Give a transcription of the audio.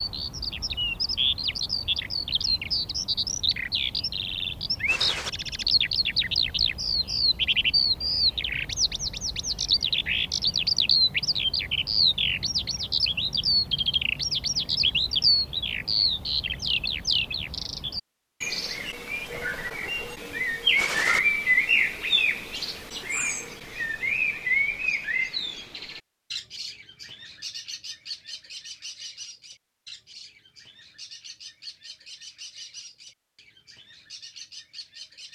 (no speech)